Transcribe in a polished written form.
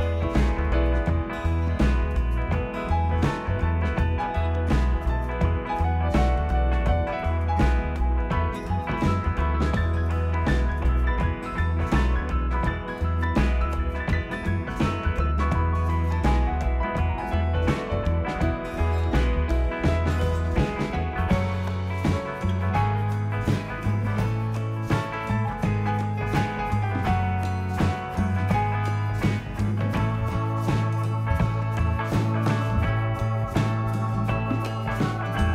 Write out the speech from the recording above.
(no speech)